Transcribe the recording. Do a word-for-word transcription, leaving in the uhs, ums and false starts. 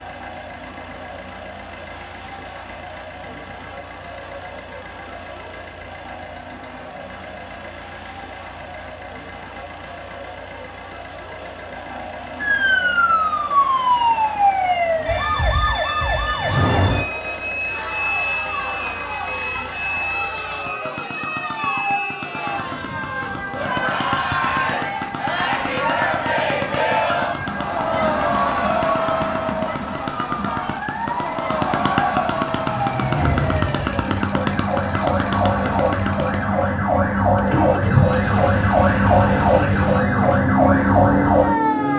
(no speech)